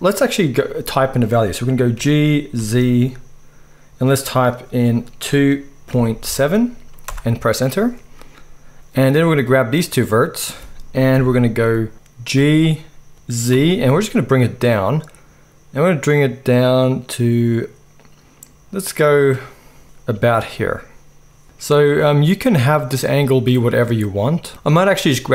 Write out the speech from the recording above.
let's actually type in a value. So we can go GZ and let's type in 2.7 and press enter. And then we're gonna grab these two verts and we're gonna go GZ and we're just gonna bring it down. And we're gonna bring it down to, let's go about here. So you can have this angle be whatever you want. I might actually just grab